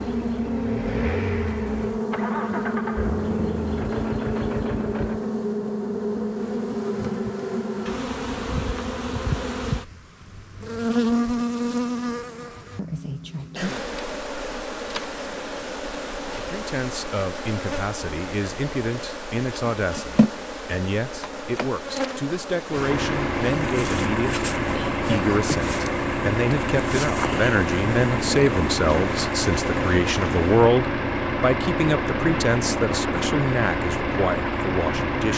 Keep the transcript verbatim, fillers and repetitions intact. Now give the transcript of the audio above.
Pretense of incapacity is impudent in its audacity, and yet it works. To this declaration men gave immediate, eager assent, and they have kept it up with energy. Men have saved themselves since the creation of the world by keeping up the pretense that a special knack is required for washing dishes.